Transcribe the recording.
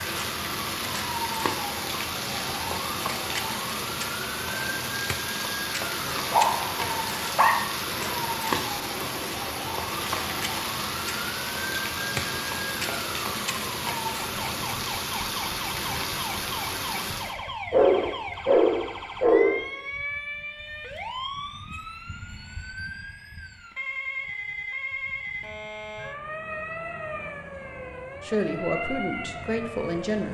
Surely who are prudent, grateful, and generous.